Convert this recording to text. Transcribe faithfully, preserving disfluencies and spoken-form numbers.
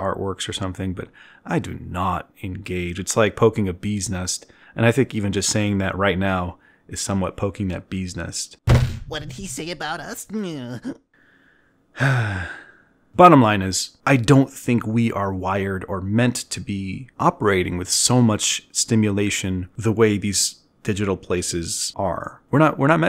artworks or something, but I do not engage. It's like poking a bee's nest. And I think even just saying that right now is somewhat poking that bee's nest. What did he say about us? Bottom line is, I don't think we are wired or meant to be operating with so much stimulation the way these digital places are. We're not, we're not meant